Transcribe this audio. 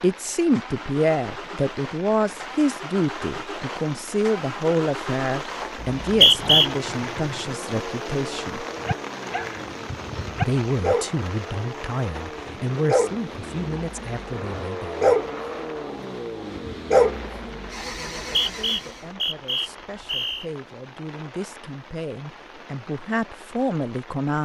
It seemed to Pierre that it was his duty to conceal the whole affair and re-establish Natasha's reputation. They were too dog tired and were asleep a few minutes after they lay down. The Emperor's special favor during this campaign, and who had formerly commanded